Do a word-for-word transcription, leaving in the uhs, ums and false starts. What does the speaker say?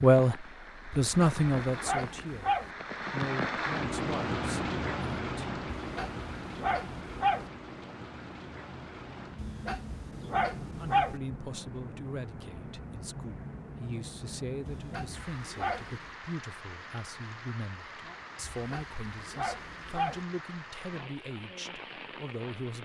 Well, there's nothing of that sort here. No ex-wives. Unhappily impossible to eradicate in school. He used to say that it was frenzy to look beautiful as he remembered. His former acquaintances found him looking terribly aged, although he was